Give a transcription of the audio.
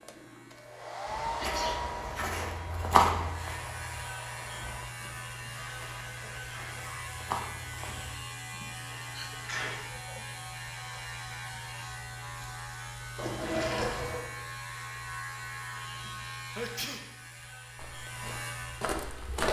(no speech)